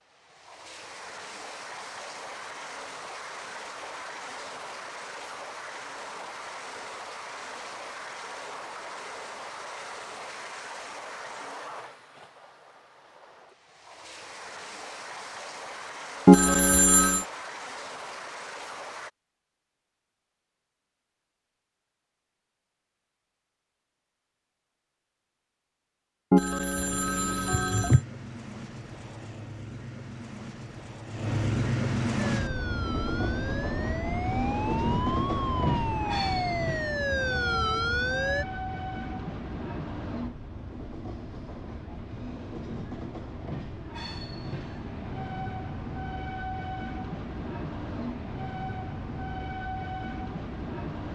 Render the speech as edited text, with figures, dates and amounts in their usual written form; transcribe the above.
(no speech)